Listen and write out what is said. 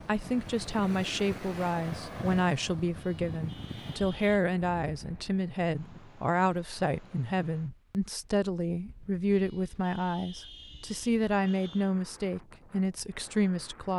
I think just how my shape will rise when I shall be forgiven, till hair and eyes and timid head are out of sight in heaven, and steadily reviewed it with my eyes, to see that I made no mistake in its extremest clause.